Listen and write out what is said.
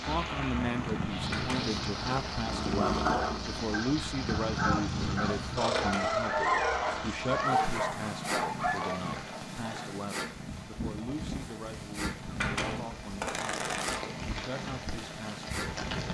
clock on the mantelpiece pointed to 11:30 before Lucy the Resolute permitted Faulkner McNuggets, who shut up his task for the night, past 11, before Lucy the Resolute permitted Faulkner McNuggets, who shut up his task